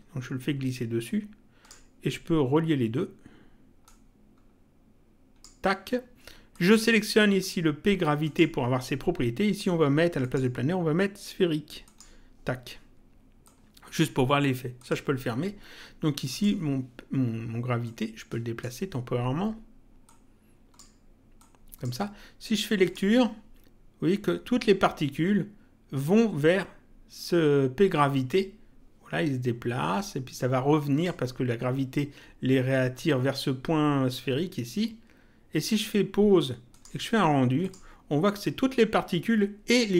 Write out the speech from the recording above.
Donc je le fais glisser dessus. Et je peux relier les deux. Tac. Je sélectionne ici le P gravité pour avoir ses propriétés. Ici, on va mettre, à la place de planaire, on va mettre sphérique. Tac. Juste pour voir l'effet. Ça, je peux le fermer. Donc ici, mon gravité, je peux le déplacer temporairement. Comme ça. Si je fais lecture, vous voyez que toutes les particules vont vers ce P gravité. Voilà, ils se déplacent et puis ça va revenir parce que la gravité les réattire vers ce point sphérique ici. Et si je fais pause et que je fais un rendu, on voit que c'est toutes les particules et les